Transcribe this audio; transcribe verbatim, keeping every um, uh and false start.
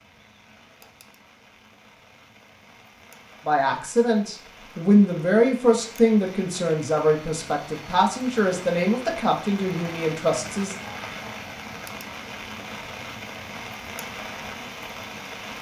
by accident, when the very first thing that concerns every prospective passenger is the name of the captain to whom he entrusts his